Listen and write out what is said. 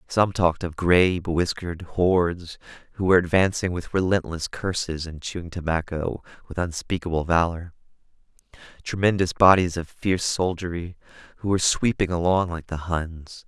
Some talked of grey, bewhiskered hordes who were advancing with relentless curses and chewing tobacco with unspeakable valor. Tremendous bodies of fierce soldiery who were sweeping along like the Huns,